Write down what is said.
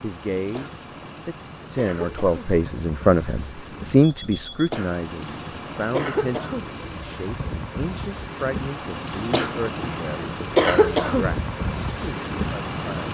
His gaze, fixed 10 or 12 paces in front of him, seemed to be scrutinizing with profound attention the shape of ancient fragments of blue earthenware which lay on the grass, strewn by the child.